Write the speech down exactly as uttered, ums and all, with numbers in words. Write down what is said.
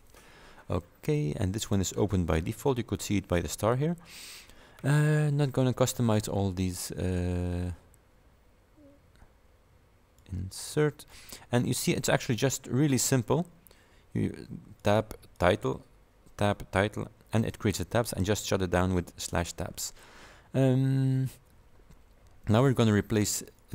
Okay, and this one is open by default. You could see it by the star here. Uh, not gonna customize all these. Uh, insert, and you see it's actually just really simple. You tab title, tab title, and it creates the tabs, and just shut it down with slash tabs. Um, now we're going to replace